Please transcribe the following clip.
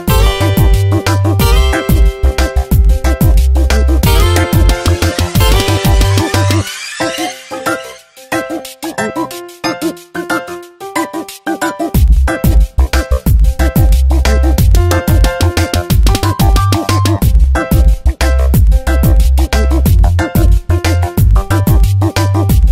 (no speech)